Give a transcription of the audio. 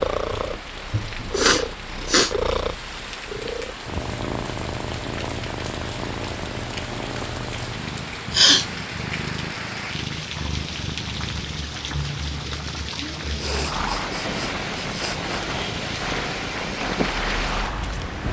(no speech)